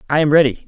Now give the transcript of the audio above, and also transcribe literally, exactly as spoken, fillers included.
I am ready.